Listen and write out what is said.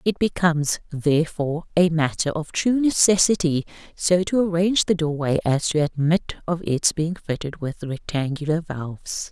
It becomes, therefore, a matter of true necessity so to arrange the doorway as to admit of its being fitted with rectangular valves.